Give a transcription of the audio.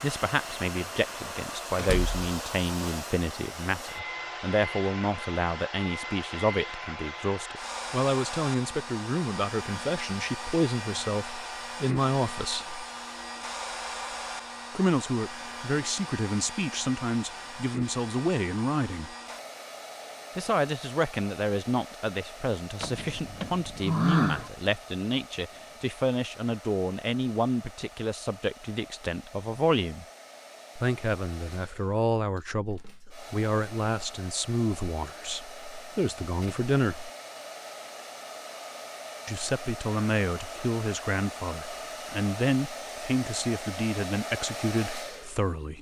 This perhaps may be objected against by those who maintain the infinity of matter, and therefore will not allow that any species of it can be exhausted. While I was telling Inspector Groom about her confession, she poisoned herself in my office. Criminals who are very secretive in speech sometimes give themselves away in writing. Besides, it is reckoned that there is not at this present a sufficient quantity of new matter left in nature to furnish and adorn any one particular subject to the extent of a volume. Thank heaven that after all our trouble, we are at last in smooth waters. There's the gong for dinner. Giuseppe Tolomeo to kill his grandfather, and then came to see if the deed had been executed thoroughly.